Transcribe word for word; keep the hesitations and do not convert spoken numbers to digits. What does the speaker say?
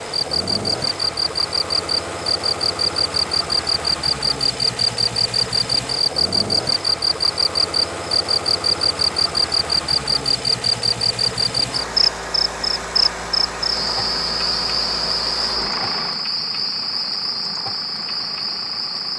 (no speech)